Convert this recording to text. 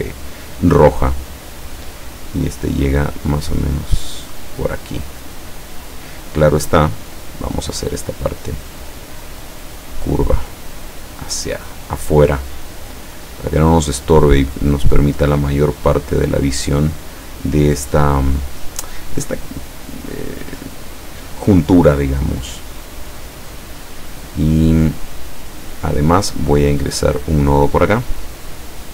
roja, y este llega más o menos por aquí. Claro está, vamos a hacer esta parte curva hacia afuera para que no nos estorbe y nos permita la mayor parte de la visión de esta juntura, digamos. Y además voy a ingresar un nodo por acá